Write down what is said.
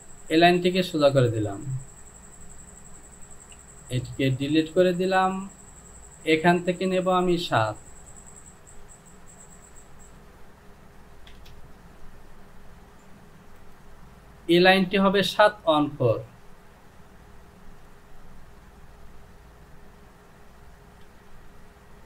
এই লাইনটিকে সোজা করে দিলাম, এটিকে ডিলিট করে দিলাম। এখান থেকে নেব আমি 7, এই লাইনটি হবে 7 on 4।